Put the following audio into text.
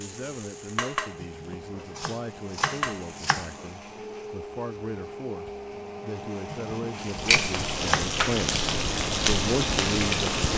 It is evident that most of these reasons apply to a single local factor with far greater force than to a federation of workers scattered planted. For Voice believes that the